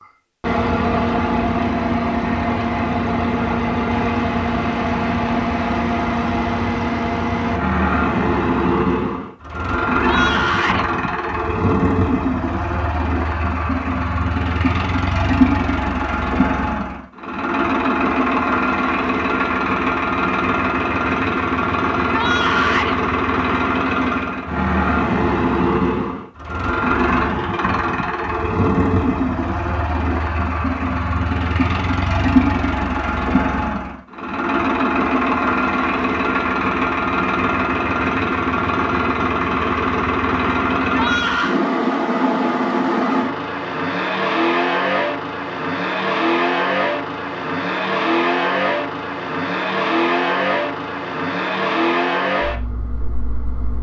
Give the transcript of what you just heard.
(no speech)